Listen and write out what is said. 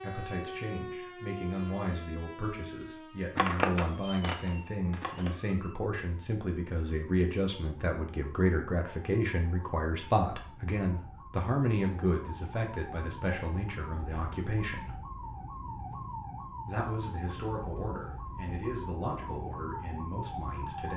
Appetites change, making unwise the old purchases, yet we go on buying the same things in the same proportion simply because a readjustment that would give greater gratification requires thought. Again, the harmony of goods is affected by the special nature of the occupation. That was the historical order, and it is the logical order in most minds today.